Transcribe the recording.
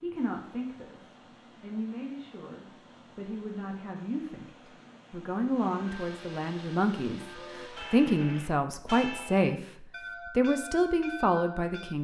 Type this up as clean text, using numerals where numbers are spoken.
He cannot think this, and he made sure that he would not have you think it. We're going along towards the land of the monkeys, thinking themselves quite safe. They were still being followed by the king